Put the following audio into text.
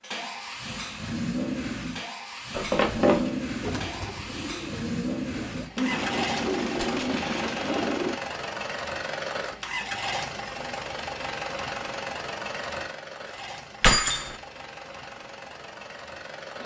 (no speech)